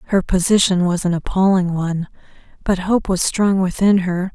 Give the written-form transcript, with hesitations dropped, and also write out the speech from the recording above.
Her position was an appalling one, but hope was strong within her,